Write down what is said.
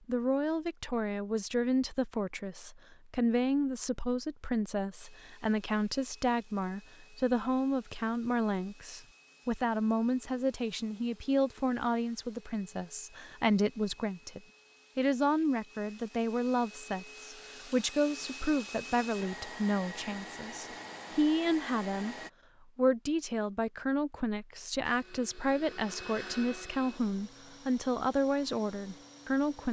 The Royal Victoria was driven to the fortress, conveying the supposed princess and the Countess Dagmar to the home of Count Marlanx. Without a moment's hesitation he appealed for an audience with the princess, and it was granted. It is on record that they were love sets, which goes to prove that Beverly took no chances. He and Haddam were detailed by Colonel Quinnox to act as private escort to Miss Calhoun until otherwise ordered. Colonel Quinnox